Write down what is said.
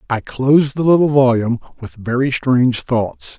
I closed the little volume with very strange thoughts.